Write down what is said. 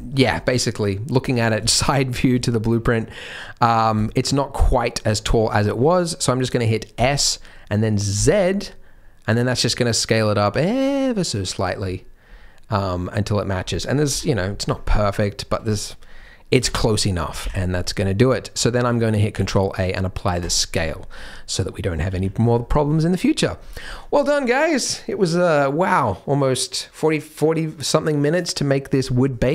yeah, basically looking at it side view to the blueprint, it's not quite as tall as it was. So I'm just going to hit S and then Z, and then that's just going to scale it up ever so slightly until it matches. And there's, you know, it's not perfect, but it's close enough, and that's going to do it. So then I'm going to hit Control A and apply the scale so that we don't have any more problems in the future. Well done, guys. It was, wow, almost 40 something minutes to make this wood base.